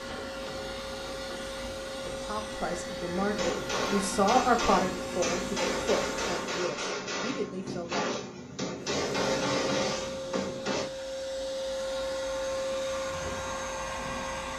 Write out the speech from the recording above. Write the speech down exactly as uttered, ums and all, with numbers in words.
Top price of the market. We saw our product fall to the floor and immediately fell back.